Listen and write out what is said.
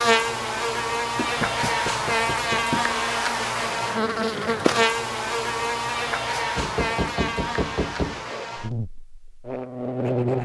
(no speech)